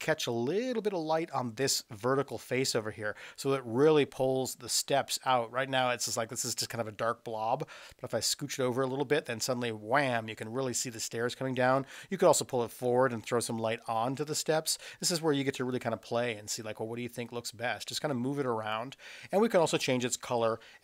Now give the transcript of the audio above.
catch a little bit of light on this vertical face over here. So it really pulls the steps out. Right now it's just like, this is just kind of a dark blob. But if I scooch it over a little bit, then suddenly wham, you can really see the stairs coming down. You could also pull it forward and throw some light onto the steps. This is where you get to really kind of play and see like, well, what do you think looks best? Just kind of move it around. And we can also change its color